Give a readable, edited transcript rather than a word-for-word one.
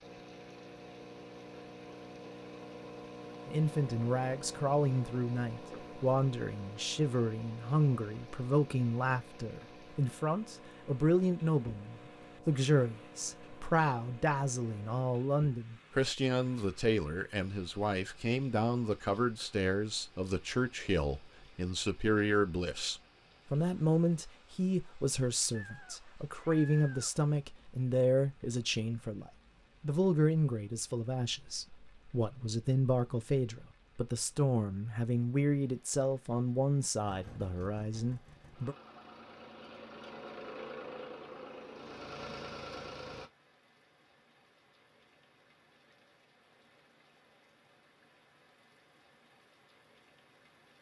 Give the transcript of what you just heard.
Infant in rags crawling through night, wandering, shivering, hungry, provoking laughter. In front, a brilliant nobleman, luxurious, proud, dazzling all London. Christian the tailor and his wife came down the covered stairs of the church hill in superior bliss. From that moment, he was her servant, a craving of the stomach, and there is a chain for life. The vulgar ingrate is full of ashes. What was within Barkilphedro? But the storm, having wearied itself on one side of the horizon,